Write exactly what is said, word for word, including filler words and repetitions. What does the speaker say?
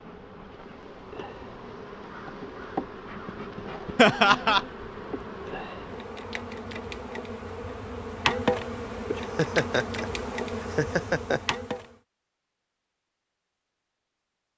(no speech)